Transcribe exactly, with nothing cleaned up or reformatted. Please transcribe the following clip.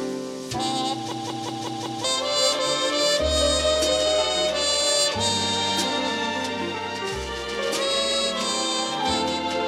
(no speech)